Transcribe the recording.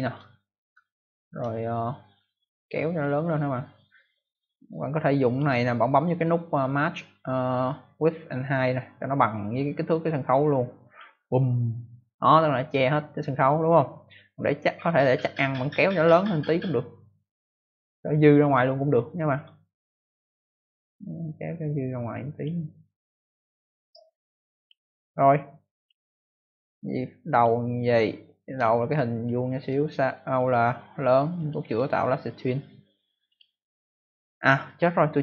rồi kéo cho nó lớn lên các bạn. Bạn có thể dùng này là bạn bấm cho cái nút match width and height này cho nó bằng với cái kích thước cái sân khấu luôn. Bùm, đó, tức là che hết cái sân khấu đúng không? Để chắc có thể để chắc ăn bạn kéo cho nó lớn hơn tí cũng được, cho dư ra ngoài luôn cũng được nha bạn. Kéo cho dư ra ngoài một tí. Rồi đầu như vậy, đầu là cái hình vuông nhỏ xíu, sau là lớn, có chữa tạo lattice twin. Chết rồi, tôi